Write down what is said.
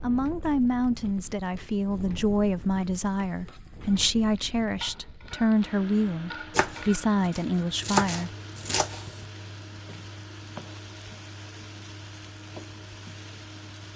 Among thy mountains did I feel the joy of my desire, and she I cherished turned her wheel beside an English fire.